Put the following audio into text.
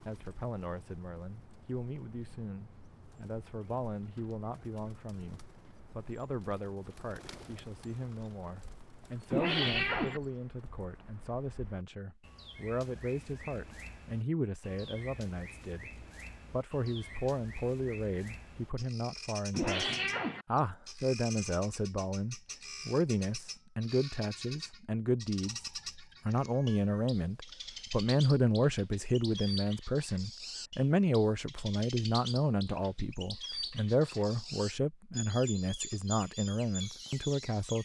As for Pelennor, said Merlin, he will meet with you soon. And as for Balin, he will not be long from you. But the other brother will depart. You shall see him no more. And so he went privily into the court, and saw this adventure, whereof it raised his heart, and he would essay it as other knights did. But for he was poor and poorly arrayed, he put him not far in press. Ah, fair damosel, said Balin, worthiness, and good tatches, and good deeds, are not only in arrayment, but manhood and worship is hid within man's person, and many a worshipful knight is not known unto all people, and therefore worship and hardiness is not in arrayment. Into a castle